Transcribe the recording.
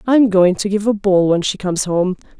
I'm going to give a ball when she comes home.